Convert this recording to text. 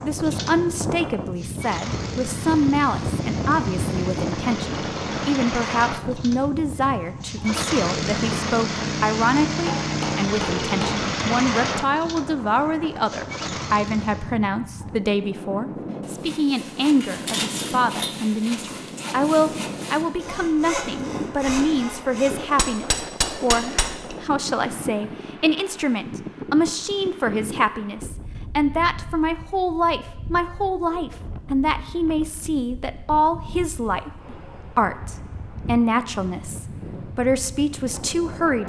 This was unmistakably said with some malice and obviously with intention, even perhaps with no desire to conceal that he spoke ironically and with intention. One reptile will devour the other, Ivan had pronounced the day before, speaking in anger of his father and Dmitri. I will become nothing but a means for his happiness, or, how shall I say, an instrument, a machine for his happiness, and that for my whole life, and that he may see that all his life, art and naturalness. But her speech was too hurried